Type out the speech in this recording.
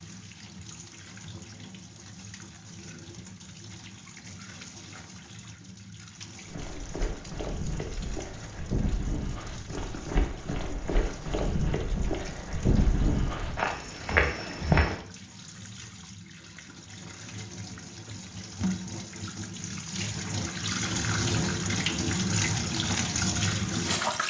(no speech)